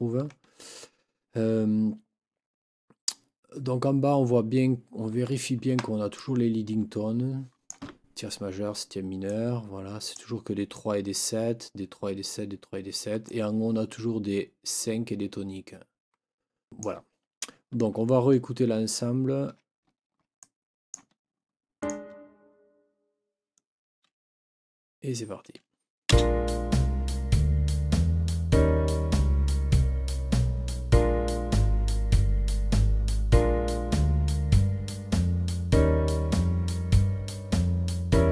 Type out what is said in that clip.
trouve. Donc en bas, on vérifie bien qu'on a toujours les leading tones. Tierce majeure, septième mineur, voilà, c'est toujours que des 3 et des 7, des 3 et des 7, des 3 et des 7. Et en haut, on a toujours des 5 et des toniques. Voilà. Donc on va réécouter l'ensemble. Et c'est parti.